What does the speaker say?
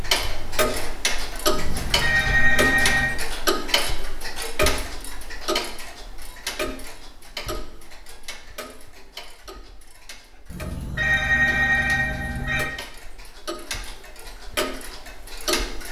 (no speech)